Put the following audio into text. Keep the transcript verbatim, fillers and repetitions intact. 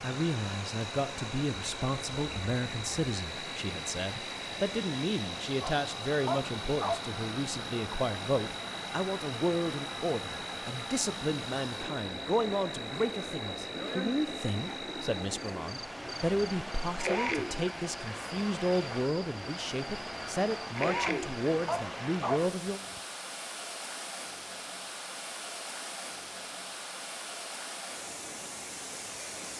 I realize I've got to be a responsible American citizen, she had said. That didn't mean she attached very much importance to her recently acquired vote. I want a world in order, a disciplined mankind going on to greater things. You really think, said Miss Gramont, that it would be possible to take this confused old world and reshape it, set it marching towards that new world of yours?